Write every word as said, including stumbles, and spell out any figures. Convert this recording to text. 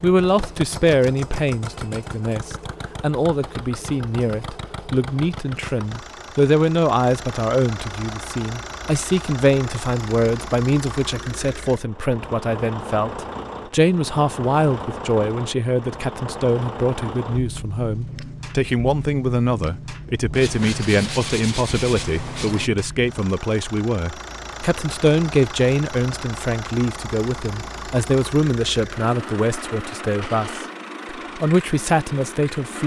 We were loth to spare any pains to make the nest, and all that could be seen near it looked neat and trim, though there were no eyes but our own to view the scene. I seek in vain to find words by means of which I can set forth in print what I then felt. Jane was half wild with joy when she heard that Captain Stone had brought her good news from home. Taking one thing with another, it appeared to me to be an utter impossibility that we should escape from the place we were. Captain Stone gave Jane, Ernest and Frank leave to go with him, as there was room in the ship now that the Wests were to stay with us, on which we sat in a state of